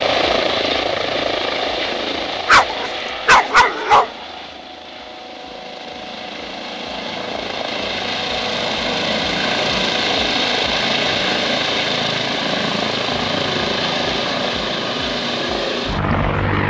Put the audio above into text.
(no speech)